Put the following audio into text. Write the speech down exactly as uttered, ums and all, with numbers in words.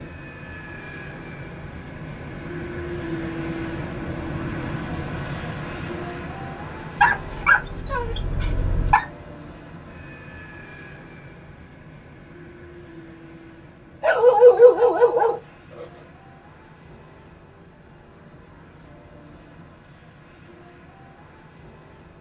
(no speech)